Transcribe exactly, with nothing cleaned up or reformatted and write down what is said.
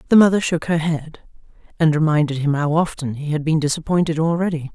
The mother shook her head, and reminded him how often he had been disappointed already.